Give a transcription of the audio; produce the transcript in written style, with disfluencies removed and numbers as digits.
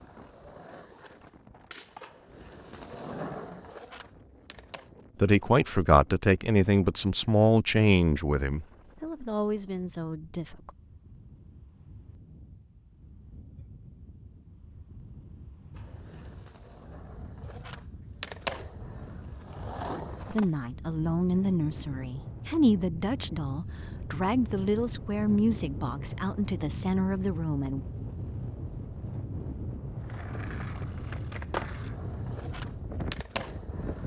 that he quite forgot to take anything but some small change with him. Philip had always been so difficult. The night alone in the nursery, Henny the Dutch doll dragged the little square music box out into the center of the room and